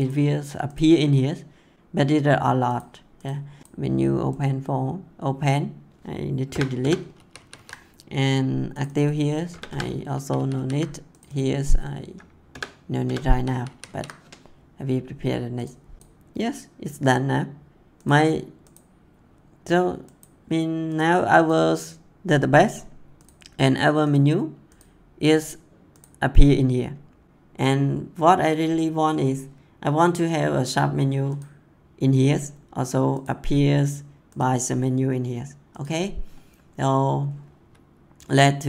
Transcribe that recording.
videos appear in here, but there are a lot. Yeah. When you open, I need to delete. And active here, I also no need. Here's I no need right now, but I will prepare the next. Yes, it's done now. Now our database and our menu is appear in here. And what I really want is I want to have a sub menu in here, also appears by the menu in here. Okay, so let's